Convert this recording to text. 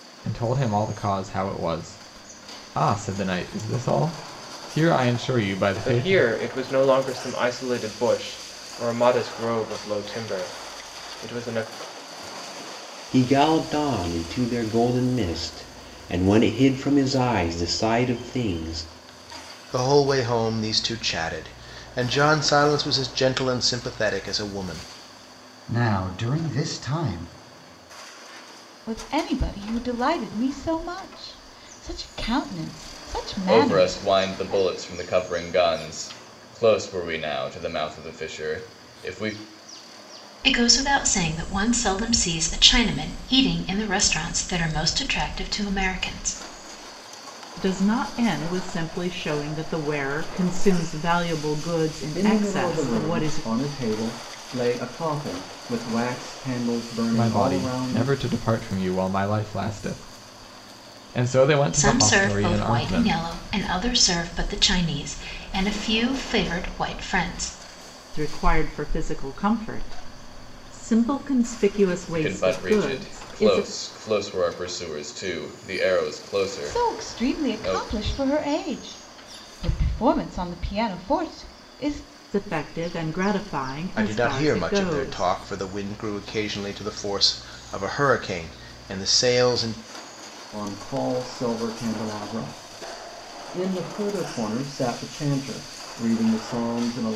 and told him all the cause how it was. "Ah," said the knight, "is this all? Here I assure you by the faith..." But here it was no longer some isolated bush, or a modest grove of low timber. It was He galloped on into their golden mist, and when it hid from his eyes the sight of things. The whole way home these two chatted, and John's silence was as gentle and sympathetic as a woman. Now, during this time, was anybody who delighted me so much? Such a countenance, such manners. Over us whined the bullets from the covering guns. Close were we now to the mouth of the fissure. It goes without saying that one seldom sees a Chinaman eating in the restaurants that are most attractive to Americans. It does not end with simply showing that the wearer consumes valuable goods in excess of what is on a table lay a coffin with wax candles burning my body, all around, never to depart from you while my life lasteth. And so they went to the hostelry and armed them. Some serve both white and yellow, and others serve but the Chinese, and a few favored white friends. Required for physical comfort. Simple, conspicuous waste of goods. Close were our pursuers too, the arrows closer. So extremely accomplished for her age. Her performance on the pianoforte is effective and gratifying. I did not hear much of their talk, for the wind grew occasionally to the force of a hurricane, and the sails on tall silver candelabra. In the further corner sat the chanter, reading the psalms in a